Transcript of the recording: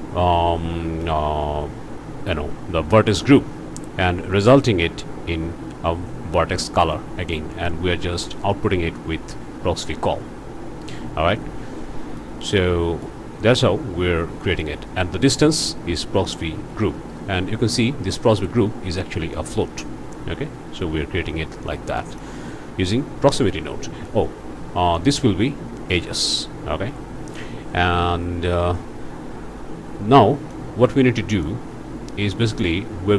the vertex group and resulting it in a vertex color again, and we are just outputting it with proxv call. Alright, so that's how we're creating it, and the distance is proxv group, and you can see this proxv group is actually a float. Okay, so we're creating it like that using proximity node. This will be edges. Okay, and now what we need to do is basically we're